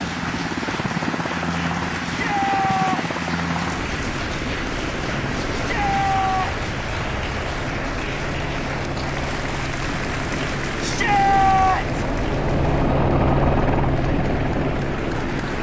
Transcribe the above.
(no speech)